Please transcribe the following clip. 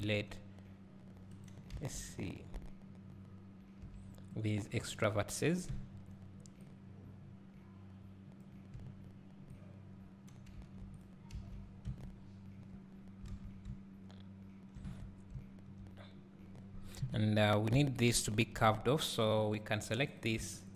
Let's see these extra vertices. And we need this to be curved off, so we can select this